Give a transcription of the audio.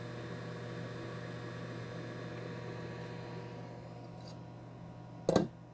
(no speech)